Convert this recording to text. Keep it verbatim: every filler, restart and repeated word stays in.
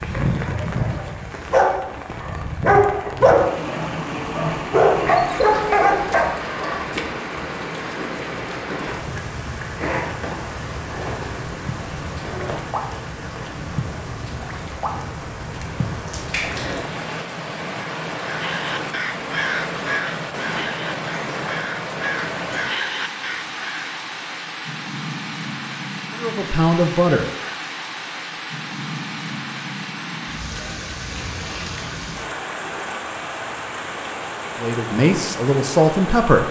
Of a pound of butter, blade of mace, a little salt and pepper,